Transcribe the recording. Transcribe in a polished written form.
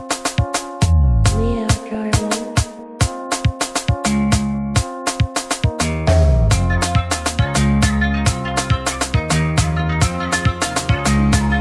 (no speech)